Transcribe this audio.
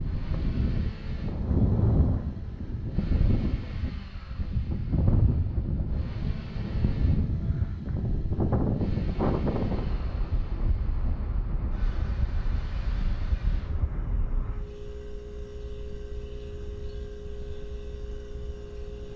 (no speech)